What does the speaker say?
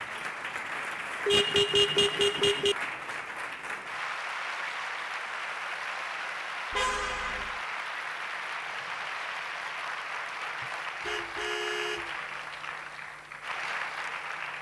(no speech)